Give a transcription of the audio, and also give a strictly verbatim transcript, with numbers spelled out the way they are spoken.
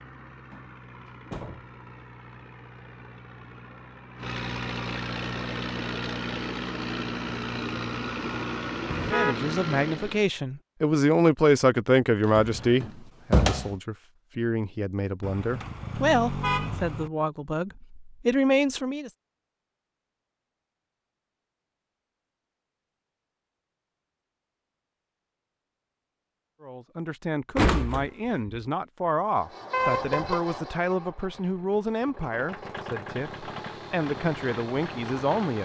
Advantages of magnification. It was the only place I could think of, Your Majesty, said the soldier, fearing he had made a blunder. Well, said the Wogglebug, it remains for me to... understand cooking, my end is not far off. Thought that Emperor was the title of a person who rules an empire, said Tiff. And the country of the Winkies is only a